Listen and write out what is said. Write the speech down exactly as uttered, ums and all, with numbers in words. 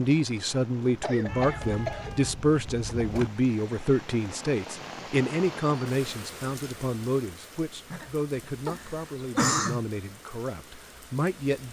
easy suddenly to embark them, dispersed as they would be over thirteen states, in any combinations founded upon motives which, though they could not properly be denominated corrupt, might yet